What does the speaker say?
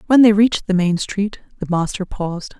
When they reached the main street, the master paused.